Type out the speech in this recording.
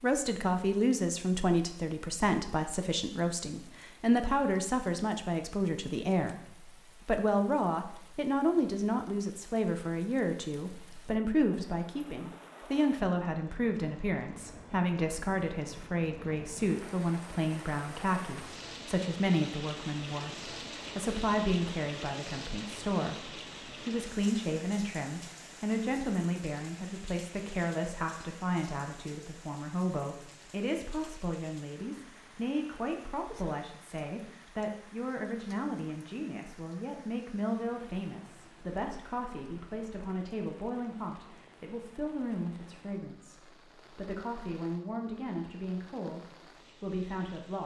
Roasted coffee loses from 20 to 30% by sufficient roasting, and the powder suffers much by exposure to the air. But while raw, it not only does not lose its flavor for a year or two, but improves by keeping. The young fellow had improved in appearance, having discarded his frayed gray suit for one of plain brown khaki, such as many of the workmen wore, a supply being carried by the company's store. He was clean-shaven and trim, and a gentlemanly bearing had replaced the careless, half-defiant attitude of the former hobo. "It is possible, young ladies, nay, quite probable, I should say, that your originality and genius will yet make Millville famous. The best coffee be placed upon a table boiling hot, it will fill the room with its fragrance. But the coffee, when warmed again after being cold, will be found to have lost